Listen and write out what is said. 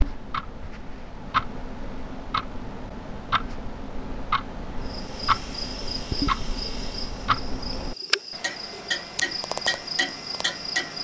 (no speech)